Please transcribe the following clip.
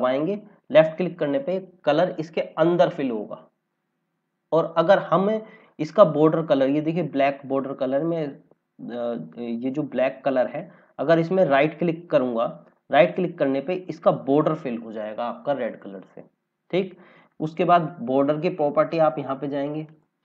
दबाएंगे, left click करने पे कलर इसके अंदर फिल होगा। और अगर हम इसका बॉर्डर कलर, ये देखिए ब्लैक बॉर्डर कलर में ये जो ब्लैक कलर है, अगर इसमें राइट क्लिक करूंगा, राइट क्लिक करने पे इसका बॉर्डर फिल हो जाएगा आपका रेड कलर से। ठीक, उसके बाद बॉर्डर की प्रॉपर्टी आप यहाँ पे जाएंगे,